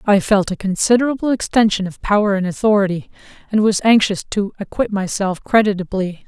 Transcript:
I felt a considerable extension of power and authority, and was anxious to acquit myself creditably.